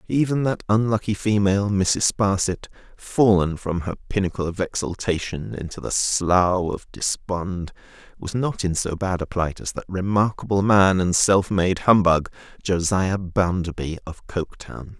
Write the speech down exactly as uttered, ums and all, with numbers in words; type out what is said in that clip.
Even that unlucky female, Missus Sparsit, fallen from her pinnacle of exaltation into the slough of despond, was not in so bad a plight as that remarkable man and self-made humbug, Josiah Bounderby of Coketown.